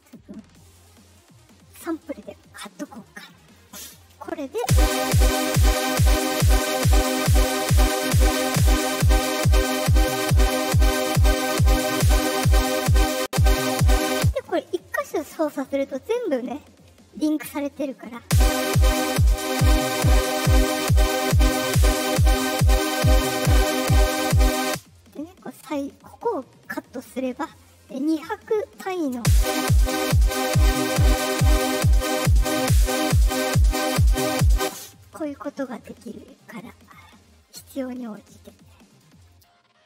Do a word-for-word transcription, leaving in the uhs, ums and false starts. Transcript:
サンプルで貼っとこうか。これででこれ一箇所操作すると全部ねリンクされてるから。でね、こう最ここをカットすればにはく単位のこういうことができるから、必要に応じて。